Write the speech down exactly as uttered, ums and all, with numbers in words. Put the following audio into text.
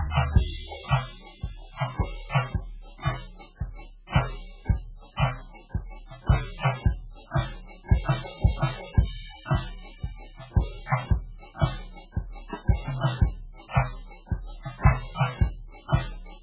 (no speech)